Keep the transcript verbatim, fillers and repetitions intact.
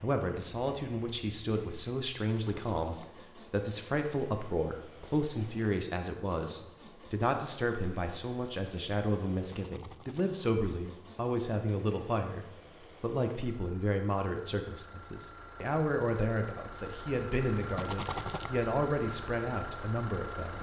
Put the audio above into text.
However, the solitude in which he stood was so strangely calm that this frightful uproar, close and furious as it was, did not disturb him by so much as the shadow of a misgiving. They lived soberly, always having a little fire, but like people in very moderate circumstances. The hour or thereabouts that he had been in the garden, he had already spread out a number of them.